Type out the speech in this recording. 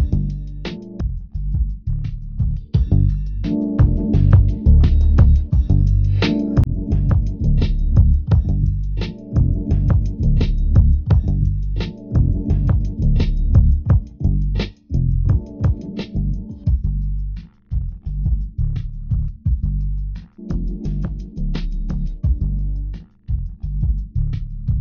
(no speech)